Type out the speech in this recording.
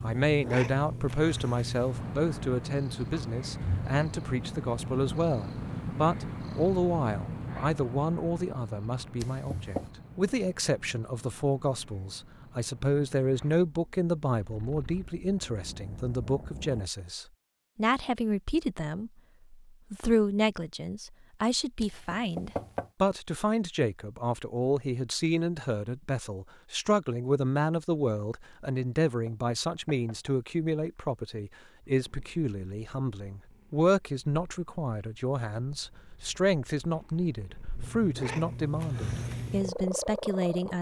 I may, no doubt, propose to myself both to attend to business and to preach the gospel as well, but all the while, either one or the other must be my object. With the exception of the 4 Gospels, I suppose there is no book in the Bible more deeply interesting than the book of Genesis. Not having repeated them, through negligence, I should be fined. But to find Jacob, after all he had seen and heard at Bethel, struggling with a man of the world and endeavouring by such means to accumulate property, is peculiarly humbling. Work is not required at your hands. Strength is not needed. Fruit is not demanded. He has been speculating on